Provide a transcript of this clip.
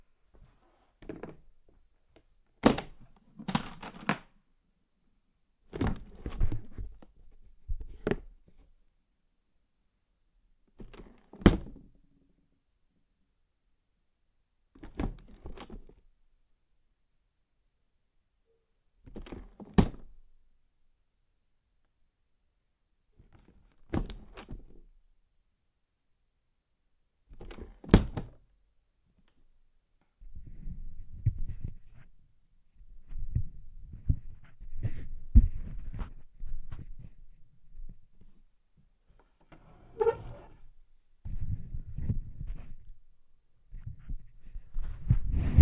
(no speech)